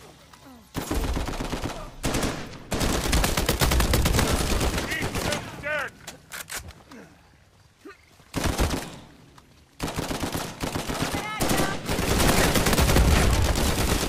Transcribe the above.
(no speech)